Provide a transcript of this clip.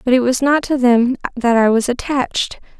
But it was not to them that I was attached,